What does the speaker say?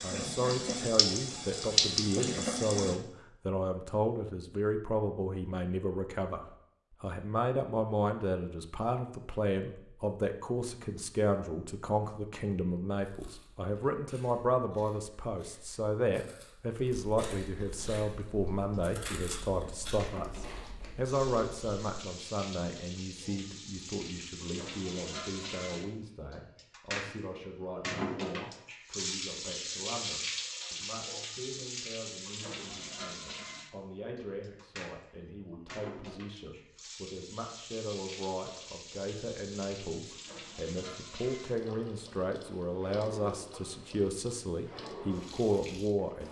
I am sorry to tell you that Dr. Beard is so ill that I am told it is very probable he may never recover. I have made up my mind that it is part of the plan of that Corsican scoundrel to conquer the kingdom of Naples. I have written to my brother by this post, so that, if he is likely to have sailed before Monday, he has time to stop us. As I wrote so much on Sunday, and you said you thought you should leave here on Tuesday or Wednesday, I said I should write no more till you got back to London. Mark 13,000 men on the Adriatic side, and he will take possession with as much shadow of right of Gaeta and Naples, and if the poor king remonstrates or allows us to secure Sicily, he will call it war